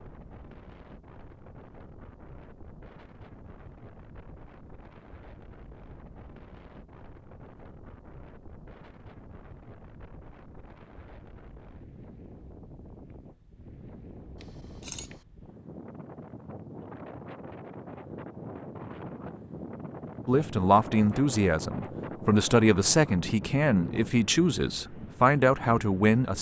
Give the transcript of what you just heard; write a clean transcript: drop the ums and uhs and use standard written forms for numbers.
Uplift and lofty enthusiasm. From the study of the second, he can, if he chooses, find out how to win a